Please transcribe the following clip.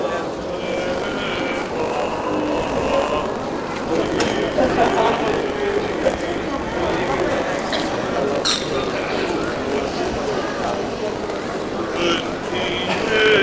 (no speech)